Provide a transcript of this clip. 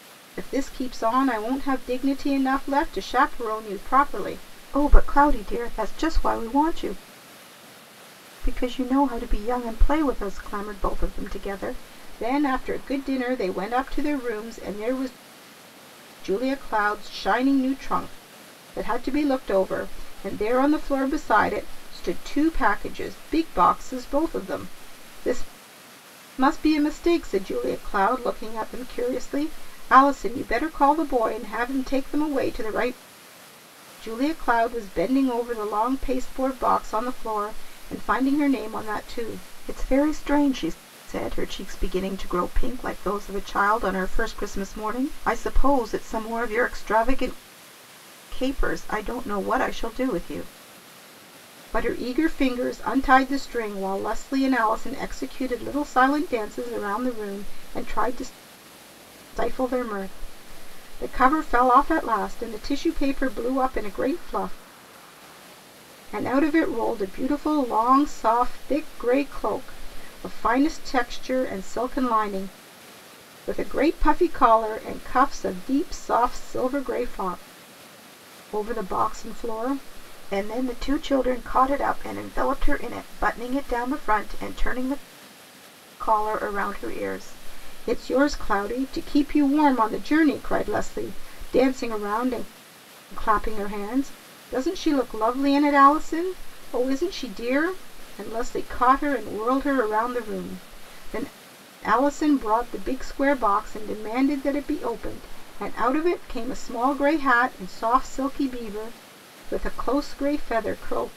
If this keeps on, I won't have dignity enough left to chaperon you properly." "Oh, but Cloudy, dear, that's just why we want you." "Because you know how to be young and play with us," clamored both of them together. Then, after a good dinner, they went up to their rooms, and there was Julia Cloud's shining new trunk that had to be looked over, and there on the floor beside it stood 2 packages, big boxes, both of them. "This must be a mistake," said Julia Cloud, looking at them curiously. "Allison, you better call the boy and have him take them away to the right." Julia Cloud was bending over the long pasteboard box on the floor and finding her name on that too. "It's very strange," she said, her cheeks beginning to grow pink like those of a child on her first Christmas morning. "I suppose it's some more of your extravagant capers. I don't know what I shall do with you." But her eager fingers untied the string while Leslie and Allison executed little silent dances around the room and tried to stifle their mirth. The cover fell off at last, and the tissue paper blew up in a great fluff, and out of it rolled a beautiful, long, soft, thick gray cloak of finest texture and silken lining, with a great puffy collar and cuffs of deep, soft, silver gray fox over the box and floor. And then the 2 children caught it up and enveloped her in it, buttoning it down the front and turning the collar around her ears. "It's yours, Cloudy, to keep you warm on the journey," cried Leslie, dancing around and clapping her hands. "Doesn't she look lovely in it, Allison? Oh, isn't she dear?" And Leslie caught her and whirled her around the room. Then Allison brought the big square box and demanded that it be opened, and out of it came a small gray hat and soft silky beaver with a close gray feather curled